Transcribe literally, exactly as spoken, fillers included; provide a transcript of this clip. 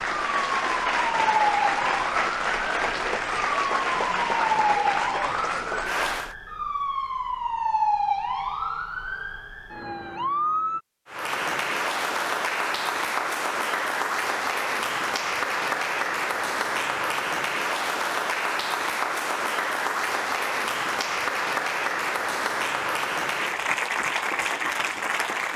(no speech)